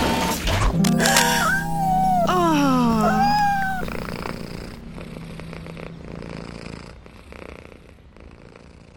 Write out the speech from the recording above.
(no speech)